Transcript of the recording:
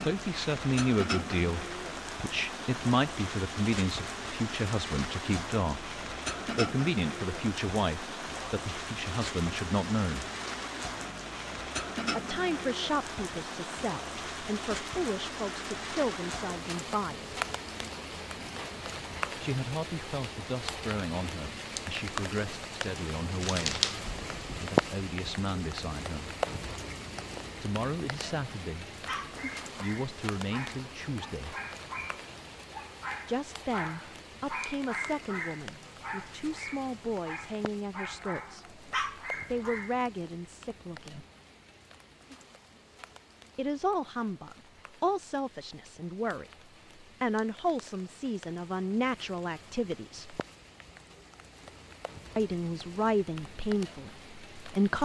Sophie certainly knew a good deal, which it might be for the convenience of the future husband to keep dark, or convenient for the future wife that the future husband should not know. A time for shopkeepers to sell, and for foolish folks to kill themselves and buy it. She had hardly felt the dust growing on her as she progressed steadily on her way, with that odious man beside her. Tomorrow is Saturday. You was to remain till Tuesday. Just then, up came a second woman, with 2 small boys hanging at her skirts. They were ragged and sick-looking. It is all humbug, all selfishness and worry, an unwholesome season of unnatural activities. Writing was writhing painfully, and